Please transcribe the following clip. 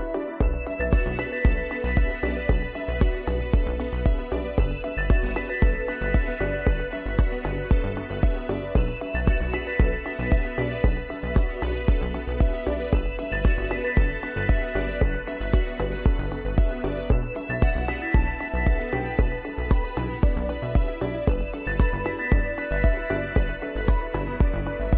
(no speech)